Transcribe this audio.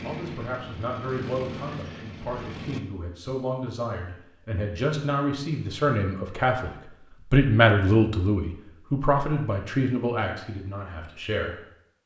All this perhaps was not very loyal conduct on the part of a king who had so long desired, and had just now received the surname of Catholic, but it mattered little to Louis, who profited by treasonable acts he did not have to share.